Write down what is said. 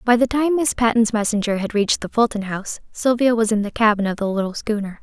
By the time Miss Patten's messenger had reached the Fulton house, Sylvia was in the cabin of the little schooner.